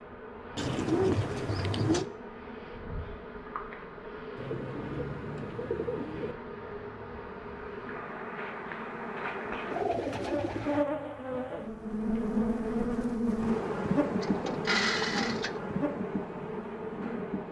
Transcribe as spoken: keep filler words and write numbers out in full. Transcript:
(no speech)